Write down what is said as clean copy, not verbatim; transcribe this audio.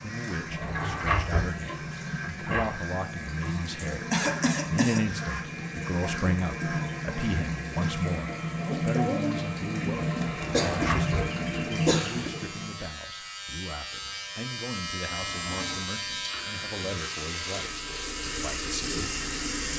and the witch stretched out her hand and cut off a lock of the maiden's hair. In an instant the girl sprang up, a peahen once more, with better wings and flew away, while her sister, who was busily stripping the boughs, flew after her. "I am going to the house of Mark the merchant, and have a letter for his wife," replied the sea maiden.